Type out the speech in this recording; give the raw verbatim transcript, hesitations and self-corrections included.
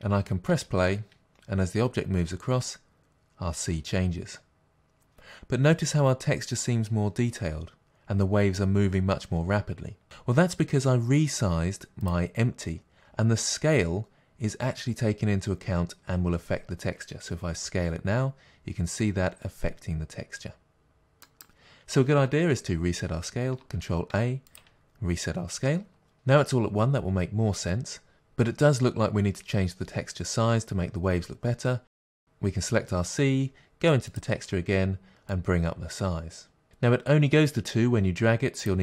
and I can press play, and as the object moves across, our sea changes. But notice how our texture seems more detailed and the waves are moving much more rapidly. Well, that's because I resized my empty, and the scale is actually taken into account and will affect the texture. So if I scale it now, you can see that affecting the texture. So a good idea is to reset our scale, Control A, reset our scale. Now it's all at one, that will make more sense, but it does look like we need to change the texture size to make the waves look better. We can select our sea, go into the texture again, and bring up the size. Now it only goes to two when you drag it, so you'll need